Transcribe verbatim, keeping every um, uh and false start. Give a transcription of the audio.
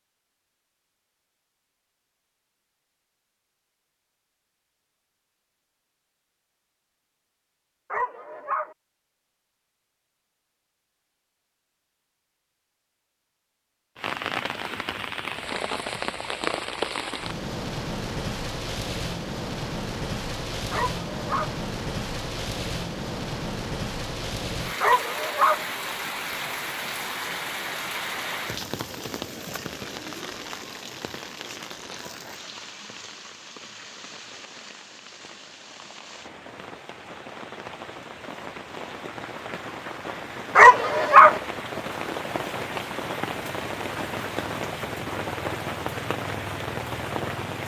(no speech)